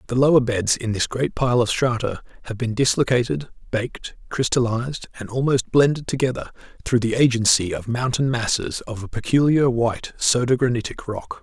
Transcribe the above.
The lower beds in this great pile of strata have been dislocated, baked, crystallized, and almost blended together through the agency of mountain masses of a peculiar white soda granitic rock.